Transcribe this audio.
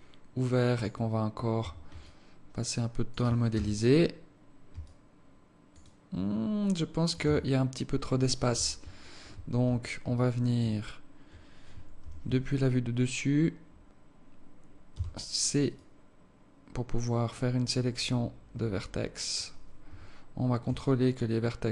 ouvert et qu'on va encore passer un peu de temps à le modéliser. Je pense qu'il y a un petit peu trop d'espace. Donc on va venir depuis la vue de dessus. C pour pouvoir faire une sélection de vertex. On va contrôler que les vertex